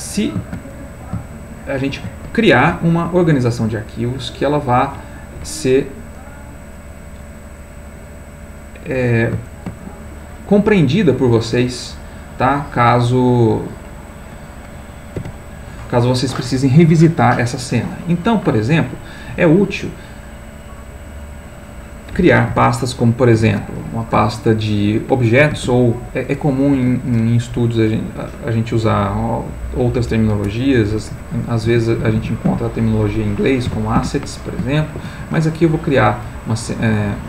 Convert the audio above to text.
se a gente criar uma organização de arquivos que ela vá ser compreendida por vocês, tá? Caso vocês precisem revisitar essa cena. Então, por exemplo, é útil criar pastas como, por exemplo, uma pasta de objetos, ou é comum em estudos a gente usar outras terminologias. Às vezes a gente encontra a terminologia em inglês como assets, por exemplo, mas aqui eu vou criar